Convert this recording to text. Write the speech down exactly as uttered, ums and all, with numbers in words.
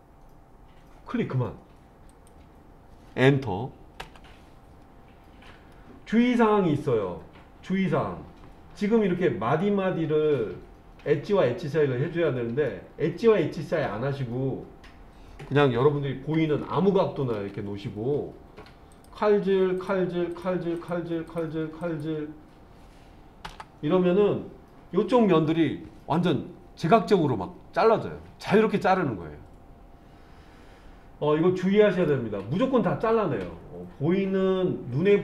클릭 그만. 엔터. 주의사항이 있어요. 주의사항. 지금 이렇게 마디마디를 엣지와 엣지 사이를 해줘야 되는데 엣지와 엣지 사이 안 하시고 그냥 여러분들이 보이는 아무 각도나 이렇게 놓으시고 칼질, 칼질, 칼질, 칼질, 칼질, 칼질 이러면은 이쪽 면들이 완전 지각적으로 막 잘라져요. 자유롭게 자르는 거예요. 어, 이거 주의하셔야 됩니다. 무조건 다 잘라내요. 어, 보이는 눈에